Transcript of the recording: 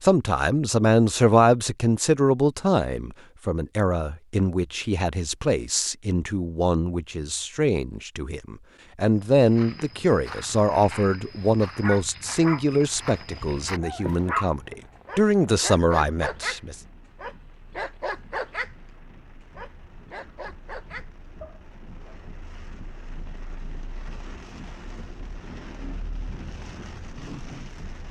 Sometimes a man survives a considerable time from an era in which he had his place into one which is strange to him, and then the curious are offered one of the most singular spectacles in the human comedy. During the summer I met Miss...